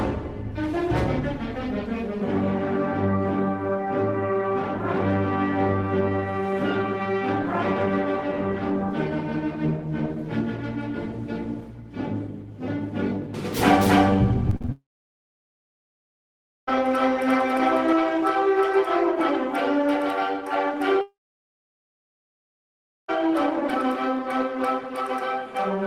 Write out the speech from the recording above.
(no speech)